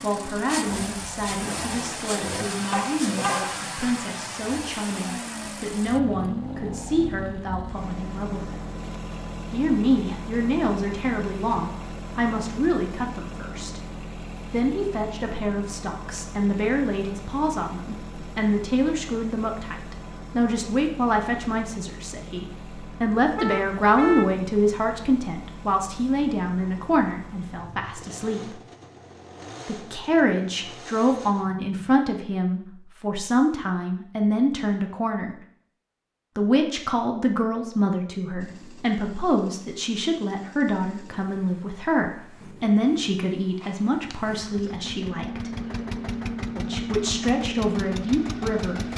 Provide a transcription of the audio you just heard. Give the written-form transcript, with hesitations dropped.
while Paridamie decided to display his naughty model a princess so charming that no one could see her without falling in love with her. "Dear me, your nails are terribly long. I must really cut them first." Then he fetched a pair of stocks, and the bear laid his paws on them, and the tailor screwed them up tight. "Now just wait while I fetch my scissors," said he, and left the bear growling away to his heart's content, whilst he lay down in a corner and fell fast asleep. The carriage drove on in front of him for some time and then turned a corner. The witch called the girl's mother to her and proposed that she should let her daughter come and live with her, and then she could eat as much parsley as she liked, which stretched over a deep river